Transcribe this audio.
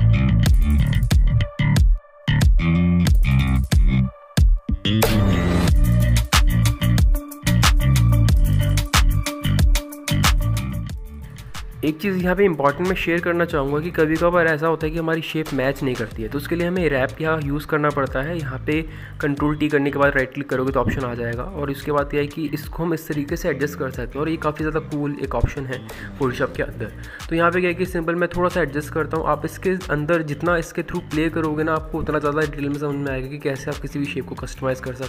एक चीज़ यहाँ पे इंपॉर्टेंट मैं शेयर करना चाहूँगा कि कभी कभार ऐसा होता है कि हमारी शेप मैच नहीं करती है, तो उसके लिए हमें रैप यहाँ यूज़ करना पड़ता है। यहाँ पे कंट्रोल टी करने के बाद राइट क्लिक करोगे तो ऑप्शन आ जाएगा, और इसके बाद यह है कि इसको हम इस तरीके से एडजस्ट कर सकते हैं, और ये काफ़ी ज़्यादा कूल एक ऑप्शन है फोटोशॉप के अंदर। तो यहाँ पे क्या है कि सिंपल मैं थोड़ा सा एडजस्ट करता हूँ। आप इसके अंदर जितना इसके थ्रू प्ले करोगे ना, आपको उतना ज़्यादा डिटेल में समझ में आएगा कि कैसे आप किसी भी शेप को कस्टमाइज़ कर सकते